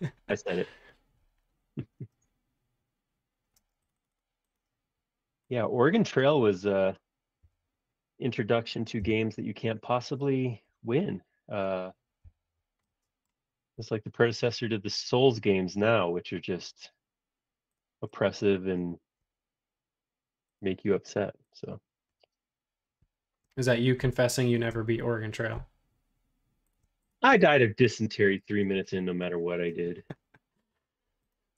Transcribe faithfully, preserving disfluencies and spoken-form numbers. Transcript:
I said it. Yeah, Oregon Trail was a introduction to games that you can't possibly win. Uh, it's like the predecessor to the Souls games now, which are just oppressive and make you upset. So, is that you confessing you never beat Oregon Trail? I died of dysentery three minutes in, no matter what I did.